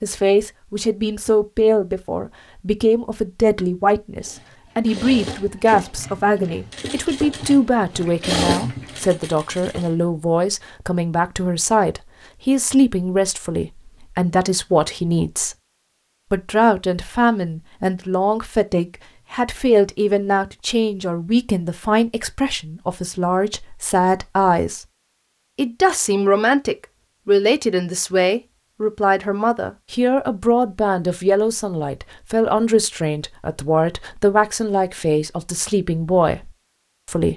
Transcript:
His face, which had been so pale before, became of a deadly whiteness, and he breathed with gasps of agony. "It would be too bad to wake him now," said the doctor in a low voice, coming back to her side. "He is sleeping restfully, and that is what he needs." But drought and famine and long fatigue had failed even now to change or weaken the fine expression of his large, sad eyes. "It does seem romantic, related in this way," replied her mother. Here a broad band of yellow sunlight fell unrestrained athwart the waxen-like face of the sleeping boy.